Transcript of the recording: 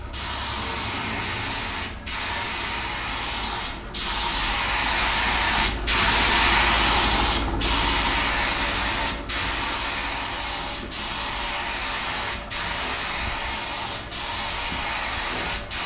(no speech)